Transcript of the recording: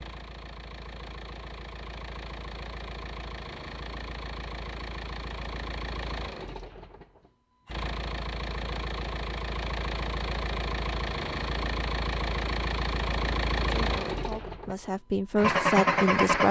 J-pop must have been first set in this